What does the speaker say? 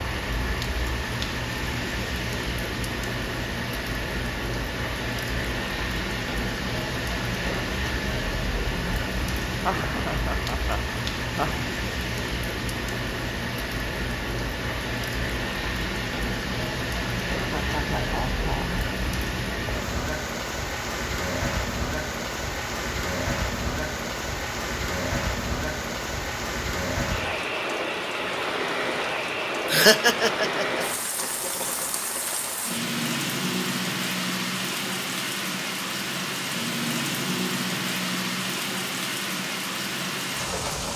(no speech)